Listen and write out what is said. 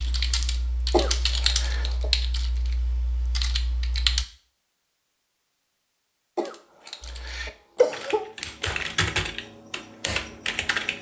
(no speech)